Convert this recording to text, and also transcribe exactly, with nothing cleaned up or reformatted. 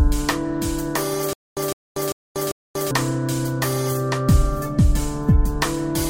(no speech)